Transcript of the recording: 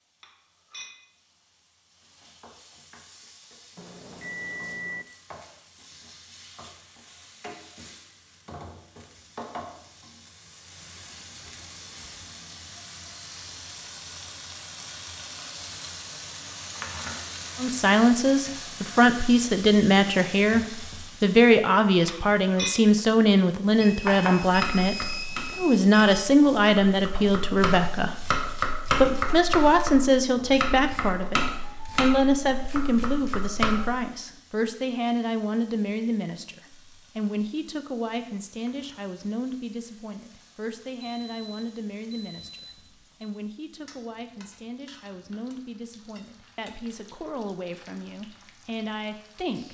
Silences, the front piece that didn't match her hair, the very obvious parting that seemed sewn in with linen thread on black net, there was not a single item that appealed to Rebecca. But Mr. Watson says he'll take back part of it and let us have pink and blue for the same price. First they handed I wanted to marry the minister, and when he took a wife in Standish I was known to be disappointed. First they handed I wanted to marry the minister, and when he took a wife in Standish I was known to be disappointed. That piece of coral away from you, and I think